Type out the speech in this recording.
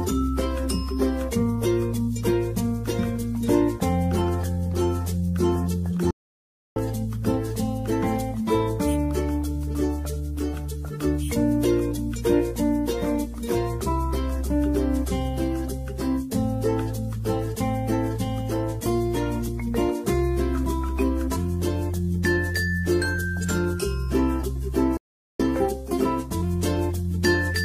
(no speech)